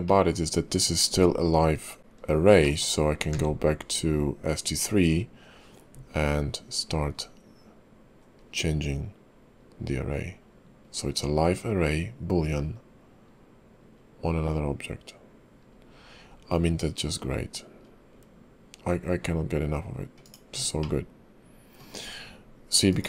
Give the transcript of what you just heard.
about it is that this is still a live array, so I can go back to ST3 and start changing the array. So it's a live array boolean on another object. I mean, that's just great. I cannot get enough of it. It's so good. See, because